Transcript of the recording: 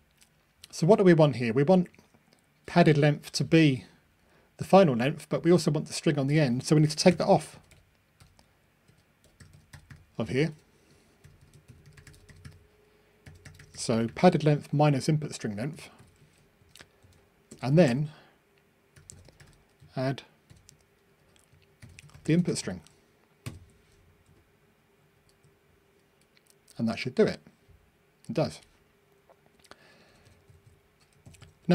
So what do we want here? We want padded length to be the final length, but we also want the string on the end, so we need to take that off of here. So padded length minus input string length, and then add the input string. And that should do it. It does.